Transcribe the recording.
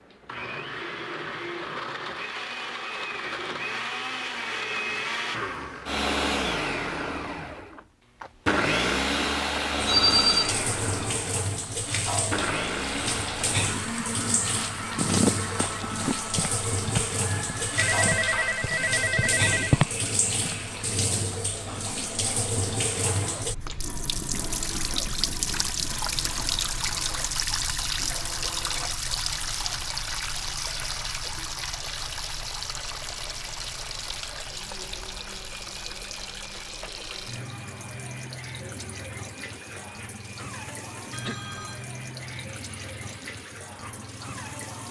(no speech)